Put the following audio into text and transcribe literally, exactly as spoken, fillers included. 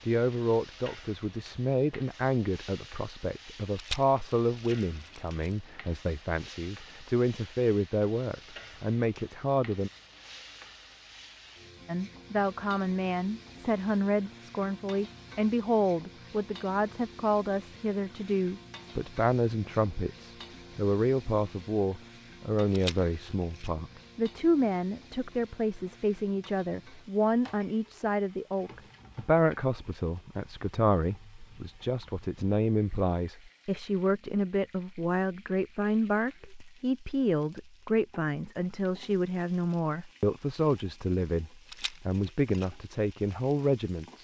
The overwrought doctors were dismayed and angered at the prospect of a parcel of women coming, as they fancied, to interfere with their work, and make it harder than... "Thou common man," said Hunrad scornfully, "and behold what the gods have called us hither to do." But banners and trumpets, though a real part of war, are only a very small part. The two men took their places facing each other, one on each side of the oak. The barrack hospital at Scutari was just what its name implies. If she worked in a bit of wild grapevine bark, he peeled grapevines until she would have no more. Built for soldiers to live in, and was big enough to take in whole regiments.